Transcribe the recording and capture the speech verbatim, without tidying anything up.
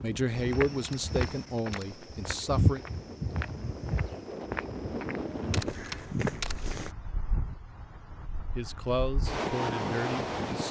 Major Hayward was mistaken only in suffering. His clothes torn and dirty, his